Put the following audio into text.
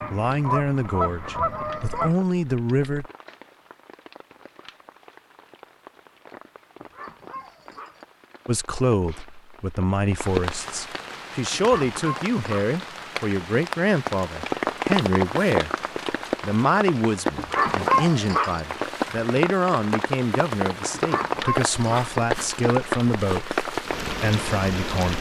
lying there in the gorge, with only the river was clothed with the mighty forests. He surely took you, Harry, for your great-grandfather. Henry Ware, the mighty woodsman and Injun fighter that later on became governor of the state. Took a small flat skillet from the boat and fried the corn.